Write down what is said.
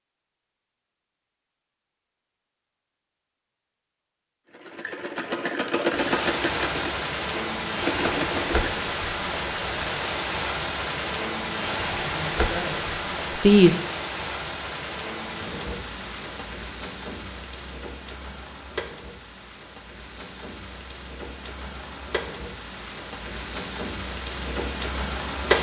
Please.